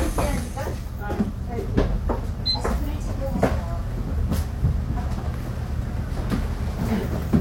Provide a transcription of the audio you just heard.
(no speech)